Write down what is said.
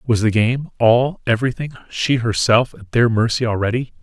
Was the game all, everything, she herself at their mercy already?